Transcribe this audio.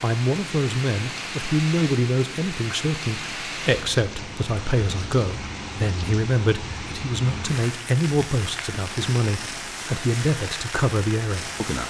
I'm one of those men of whom nobody knows anything certain, except that I pay as I go. Then he remembered that he was not to make any more boasts about his money, and he endeavoured to cover the error.